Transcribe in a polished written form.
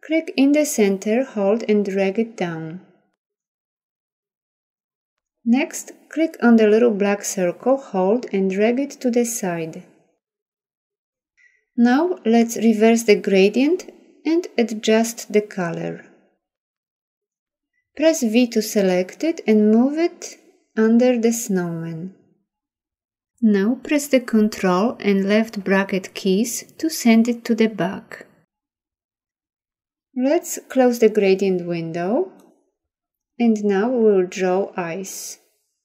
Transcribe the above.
Click in the center, hold and drag it down. Next, click on the little black circle, hold and drag it to the side. Now let's reverse the gradient and adjust the color. Press V to select it and move it under the snowman. Now press the Ctrl and left bracket keys to send it to the back. Let's close the gradient window and now we'll draw eyes.